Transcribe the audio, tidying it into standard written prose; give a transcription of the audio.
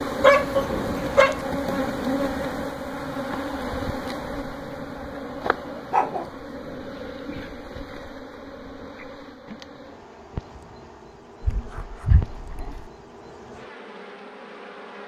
(no speech)